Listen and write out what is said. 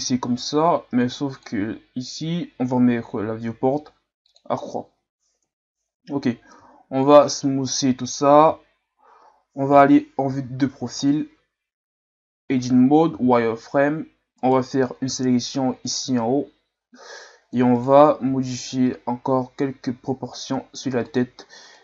c'est comme ça, mais sauf que ici on va mettre la viewport à croix. Ok, on va smoother tout ça. On va aller en vue de profil, Edit Mode, Wireframe. On va faire une sélection ici en haut et on va modifier encore quelques proportions sur la tête